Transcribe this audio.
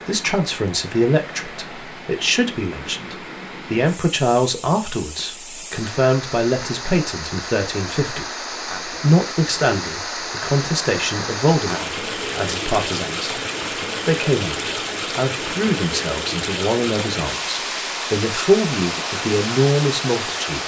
This transference of the electorate, it should be mentioned, the Emperor Charles afterwards confirmed by letters patent in 1350, notwithstanding the contestation of Voldemar and his partisans. They came out and threw themselves into one another's arms. They were full view of the enormous multitude